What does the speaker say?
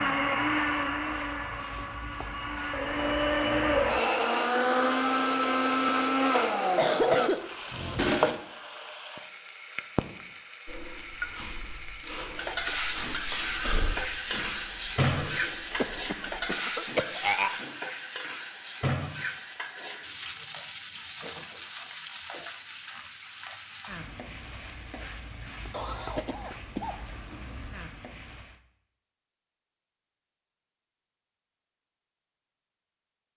(no speech)